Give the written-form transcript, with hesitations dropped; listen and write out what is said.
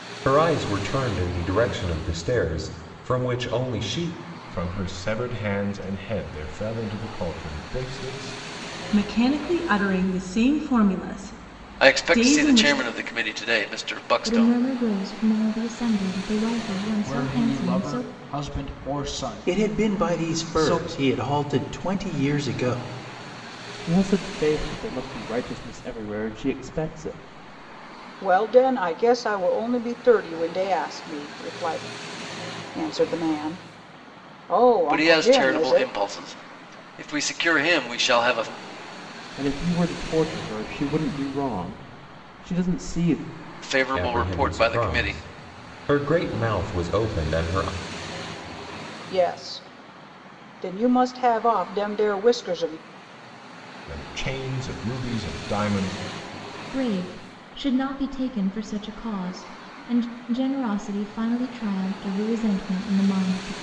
Her eyes were turned in the direction of the stairs, from which only she... From her severed hands and head there fell into the cauldron bracelets. Mechanically uttering the same formulas. I expect to see the chairman of the committee today, Mr. Buckstone. The murmur rose from all the assembly that the rifle once so handsome and so... husband or son. It had been by these firs he had halted 20 years ago. She has such faith that there must be righteousness everywhere, and she expects it. Well, then, I guess I will only be 30 when they ask me, answered the man. Oh, but he has charitable impulses. If we secure him, we shall have a... And if you were to torture her, she wouldn't do wrong. She doesn't see it. Favorable report by the committee. Her great mouth was opened and her... Yes. Then you must have off them there whiskers of... And chains of rubies and diamonds. Brave should not be taken for such a cause, and generosity finally triumphed over resentment in the mind of the